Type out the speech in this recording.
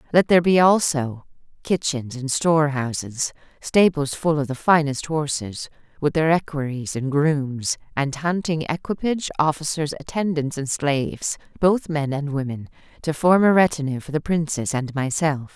Let there be also kitchens and storehouses, stables full of the finest horses, with their equerries and grooms, and hunting equipage, officers, attendants, and slaves, both men and women, to form a retinue for the princess and myself.